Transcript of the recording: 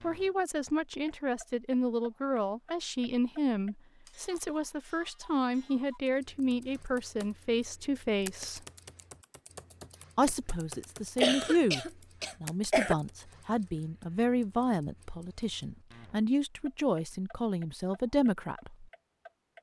for he was as much interested in the little girl as she in him, since it was the first time he had dared to meet a person face to face. I suppose it's the same with you. Now, Mr. Bunce had been a very violent politician, and used to rejoice in calling himself a Democrat.